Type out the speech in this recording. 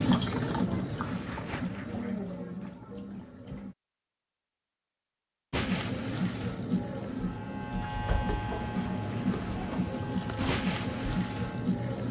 (no speech)